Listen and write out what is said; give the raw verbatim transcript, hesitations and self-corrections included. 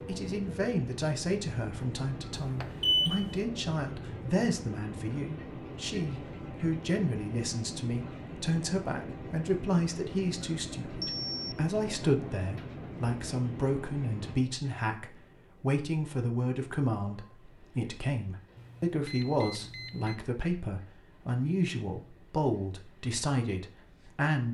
It is in vain that I say to her from time to time, "My dear child, there's the man for you." She, who generally listens to me, turns her back and replies that he is too stupid. As I stood there, like some broken and beaten hack, waiting for the word of command, it came. Calligraphy was, like the paper, unusual, bold, decided, and